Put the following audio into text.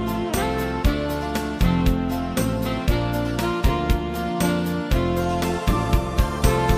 (no speech)